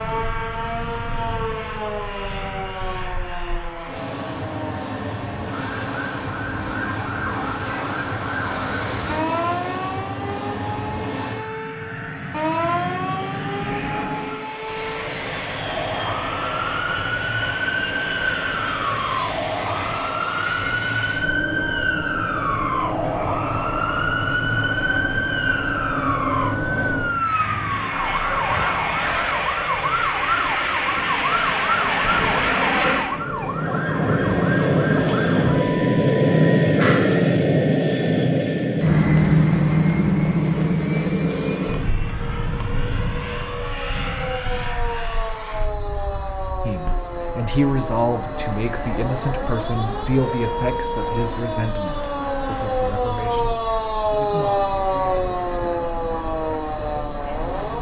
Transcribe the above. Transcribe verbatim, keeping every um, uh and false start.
And he resolved to make the innocent person feel the effects of his resentment.